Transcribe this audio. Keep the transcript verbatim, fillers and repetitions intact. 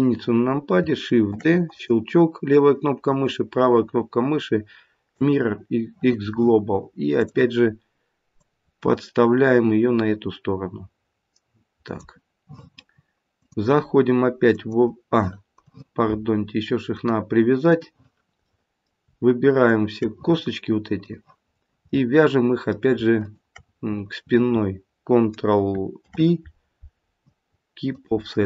на нампаде, Shift-D, щелчок, левая кнопка мыши, правая кнопка мыши, Mirror X Global. И опять же подставляем ее на эту сторону. Так. Заходим опять в... А, пардоньте, еще ж их надо привязать. Выбираем все косточки вот эти. И вяжем их опять же к спинной. контрол пи. Keep Offset.